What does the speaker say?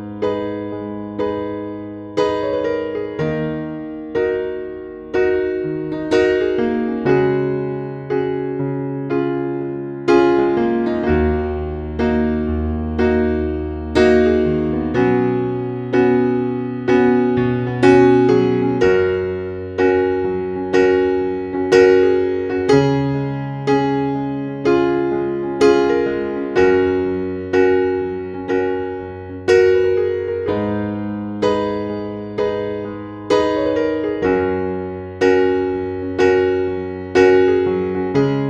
(no speech)